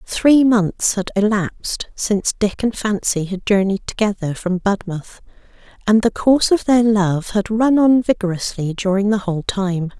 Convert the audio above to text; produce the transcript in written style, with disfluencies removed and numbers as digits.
3 months had elapsed since Dick and Fancy had journeyed together from Budmouth, and the course of their love had run on vigorously during the whole time.